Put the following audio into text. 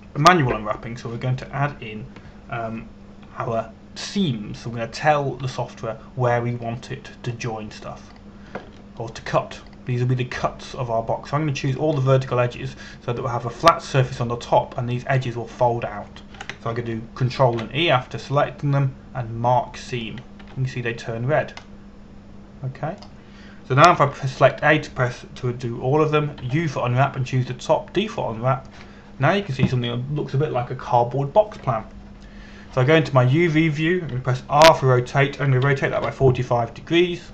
manual unwrapping, so we're going to add in our seams. So we're going to tell the software where we want it to join stuff, or to cut. These will be the cuts of our box. So I'm going to choose all the vertical edges so that we'll have a flat surface on the top and these edges will fold out. So I'm going to do Control and E after selecting them and mark seam. You can see they turn red. Okay. So now if I select A to do all of them, U for unwrap and choose the top, D for unwrap, now you can see something that looks a bit like a cardboard box plan. So I go into my UV view, I'm going to press R for rotate, I'm going to rotate that by 45 degrees.